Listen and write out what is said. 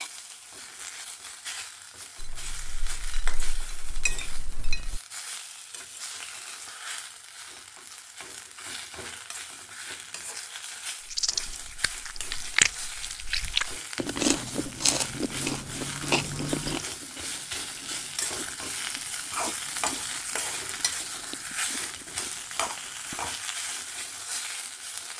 (no speech)